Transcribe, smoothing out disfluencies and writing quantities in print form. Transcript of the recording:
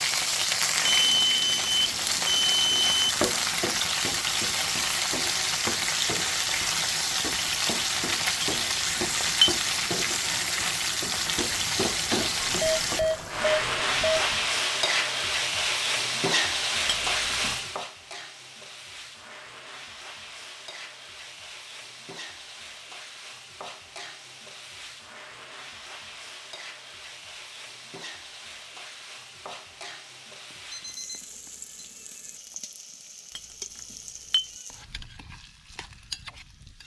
(no speech)